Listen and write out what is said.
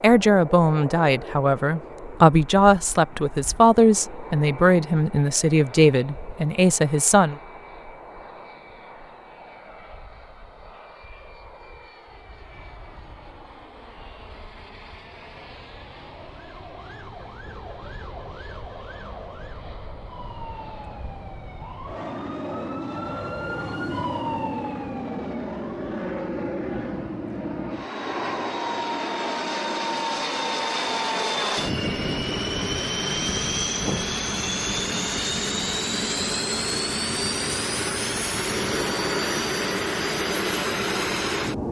Ere Jeroboam died, however, Abijah slept with his fathers, and they buried him in the city of David, and Asa his son.